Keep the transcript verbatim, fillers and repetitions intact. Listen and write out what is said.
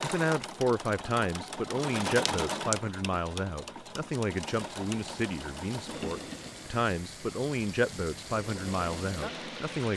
I've been out four or five times, but only in jet boats five hundred miles out. Nothing like a jump to Luna City or Venusport. Times, but only in jet boats five hundred miles out. Nothing like